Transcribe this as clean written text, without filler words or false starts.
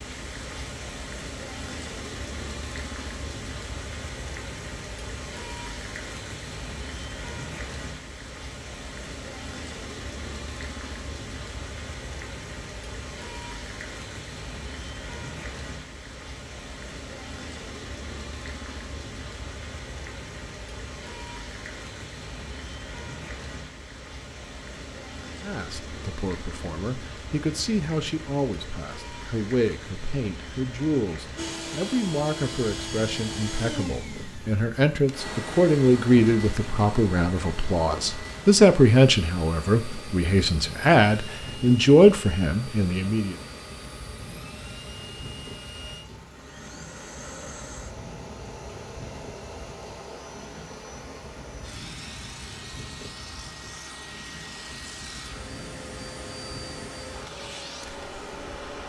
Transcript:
Asked the poor performer, he could see how she always passed, her wig, her paint, her jewels, every mark of her expression impeccable, and her entrance accordingly greeted with the proper round of applause. This apprehension, however, we hasten to add, enjoyed for him in the immediate.